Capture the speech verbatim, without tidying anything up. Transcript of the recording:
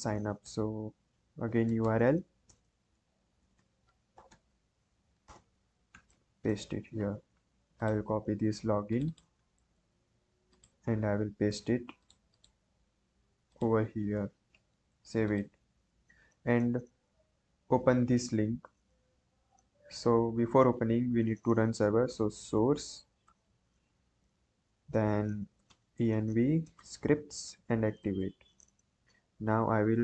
sign up. So again, U R L, paste it here. I will copy this login and I will paste it over here, save it and open this link. So before opening we need to run server, so source, then env scripts and activate. Now I will